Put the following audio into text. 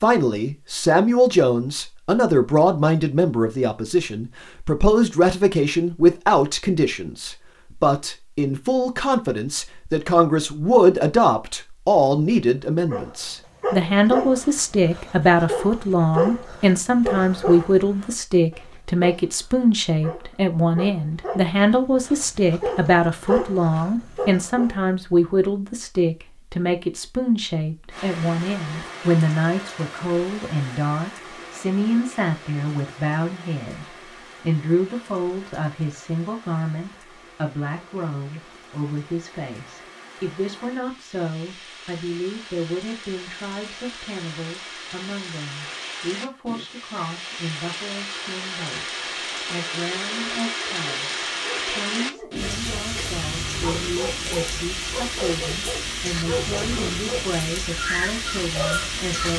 Finally, Samuel Jones, another broad-minded member of the opposition, proposed ratification without conditions, but in full confidence that Congress would adopt all needed amendments. The handle was a stick about a foot long, and sometimes we whittled the stick to make it spoon-shaped at one end. The handle was a stick about a foot long, and sometimes we whittled the stick to make it spoon-shaped at one end. When the nights were cold and dark, Simeon sat there with bowed head, and drew the folds of his single garment, a black robe, over his face. If this were not so, I believe there would have been tribes of cannibals among them. We were forced to cross in buffalo skin boats, as round as tubs. Planes and ourselves were used as seats of holding, and we carried in this way the cattle children as they